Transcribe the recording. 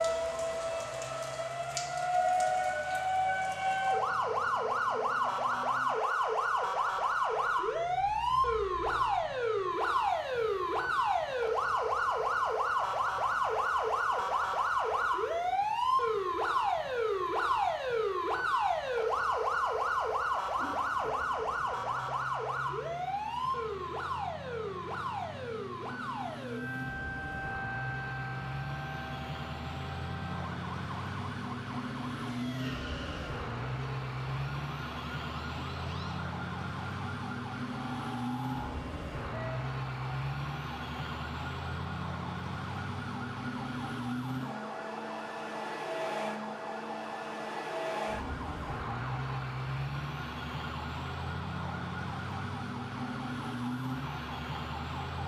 (no speech)